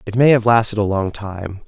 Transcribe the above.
It may have lasted a long time,